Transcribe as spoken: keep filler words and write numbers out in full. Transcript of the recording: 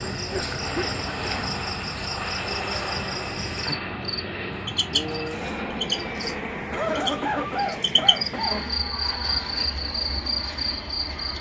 (no speech)